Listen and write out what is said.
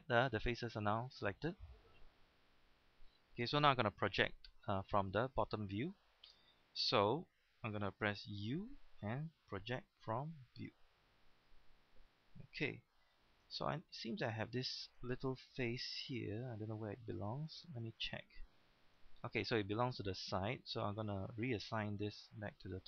The faces are now selected. Okay, so now I'm going to project from the bottom view. So I'm going to press U and project from view. Okay, so it seems I have this little face here. I don't know where it belongs. Let me check. Okay, so it belongs to the side, so I'm going to reassign this back to the